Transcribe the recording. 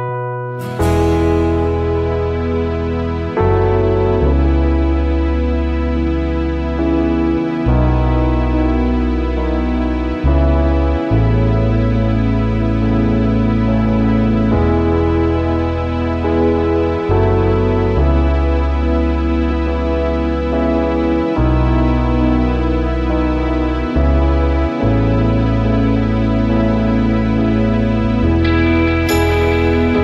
(no speech)